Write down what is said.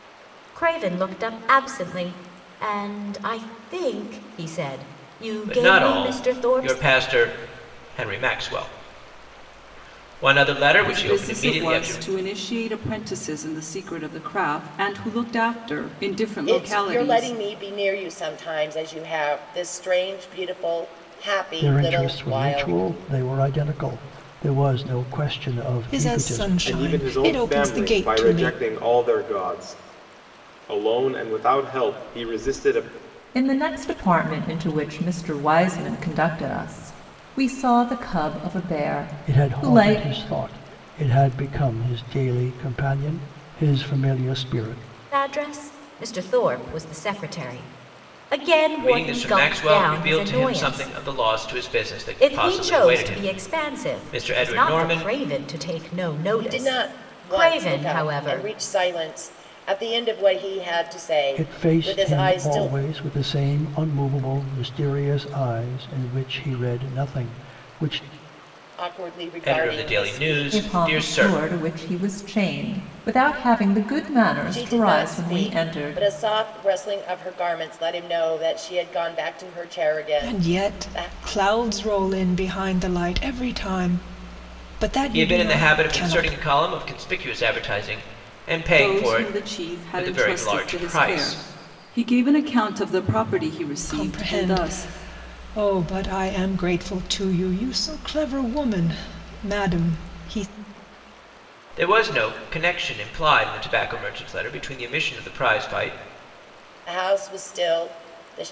Craven looked up absently. "And I think," he said, "you gave me Mr. Thorpe's..." Your pastor, Henry Maxwell. One other letter which he opened immediately after... to initiate apprentices in the secret of the craft and who looked after in different localities. You're letting me be near you sometimes as you have this strange, beautiful, happy little wild... Their interests were mutual. They were identical. There was no question of egotism. As sunshine. And even his own family, by rejecting all their gods. Alone and without help, he resisted In the next apartment into which Mr. Wiseman conducted us, we saw the cub of a bear. It had haunted his thought. It had become his daily companion, his familiar spirit. Address? Mr. Thorpe was the secretary. Again, Reading this from Maxwell revealed to him something of the loss to his business that could possibly await him. If he chose to be expansive, Mr. Edward Norman, for Craven to take no notice. He did not Craven, however, and reach silence at the end of what he had to say. It faced with his eyes always with the same unmovable, mysterious eyes in which he read nothing, which... Awkwardly regarding editor of the Daily News, dear sir, door to which he was chained, without having the good manners to rise when we entered. But a soft rustling of her garments let him know that she had gone back to her chair again. And yet, clouds roll in behind the light every time. But that he had been in the habit of inserting a column of conspicuous advertising and paying for it at a very large price. He gave an account of the property he received and thus. Oh, but I am grateful to you, you so clever woman, madam. There was no connection implied in the tobacco merchant's letter between the omission of the prize fight. The house was still.